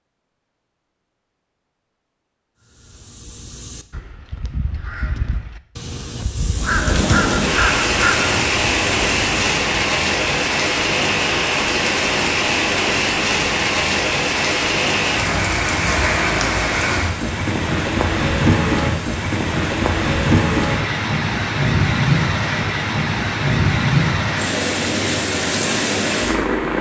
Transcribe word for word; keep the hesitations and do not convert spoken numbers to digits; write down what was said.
(no speech)